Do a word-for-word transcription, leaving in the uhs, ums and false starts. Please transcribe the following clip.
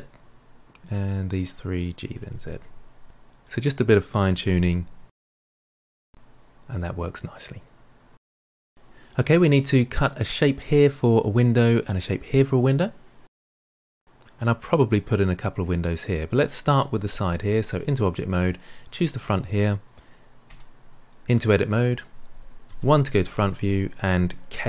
and these three G then Z. So just a bit of fine tuning, and that works nicely. Okay, we need to cut a shape here for a window and a shape here for a window. And I'll probably put in a couple of windows here, but let's start with the side here. So into object mode, choose the front here, into edit mode, one to go to front view, and K